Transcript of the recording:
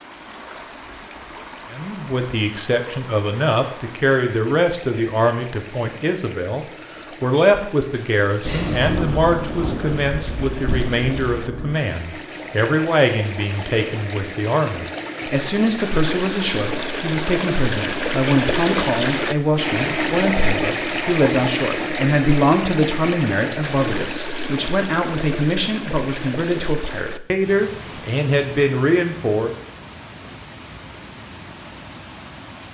with the exception of enough to carry the rest of the army to Point Isabel, were left with the garrison, and the march was commenced with the remainder of the command, every wagon being taken with the army. As soon as the purser was ashore, he was taken prisoner by one Tom Collins, a Welshman, born in Pembroke, who lived on shore, and had belonged to the charming Mary of Barbados, which went out with a commission but was converted to a pirate, and had been reinforced